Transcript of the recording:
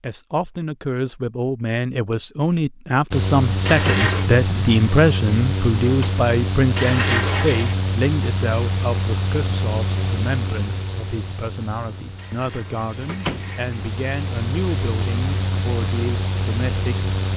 As often occurs with Old Man, it was only after some seconds that the impression produced by Prince Andrew's face linked itself up with Kutuzov's remembrance of his personality. Another garden, and began a new building for the domestic